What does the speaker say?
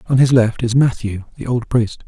On his left is Matthew, the old priest.